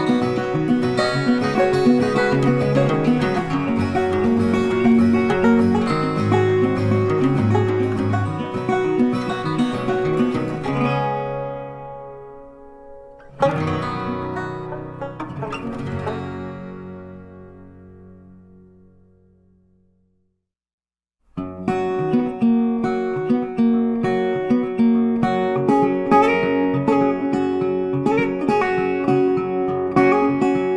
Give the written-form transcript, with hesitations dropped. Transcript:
(no speech)